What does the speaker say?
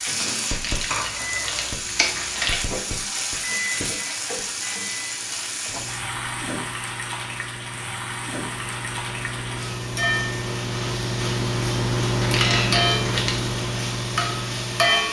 (no speech)